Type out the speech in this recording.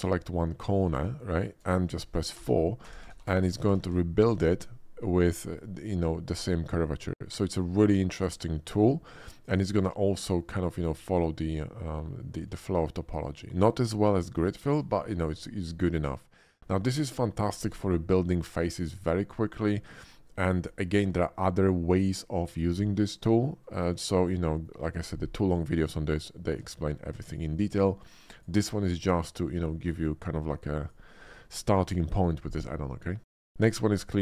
select one corner, right, and just press 4, and it's going to rebuild it with, you know, the same curvature. So it's a really interesting tool, and it's going to also kind of, you know, follow the flow of topology. Not as well as grid fill, but, you know, it's good enough. Now this is fantastic for rebuilding faces very quickly. And again, there are other ways of using this tool. So, you know, like I said, the 2 long videos on this, they explain everything in detail. This one is just to, you know, give you kind of like a starting point with this add-on, okay? Next one is Clean